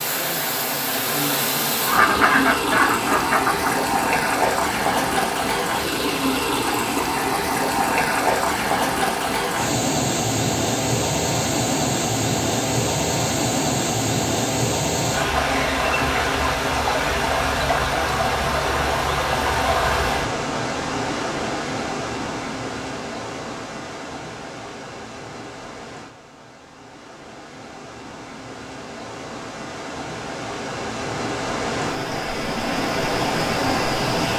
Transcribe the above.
(no speech)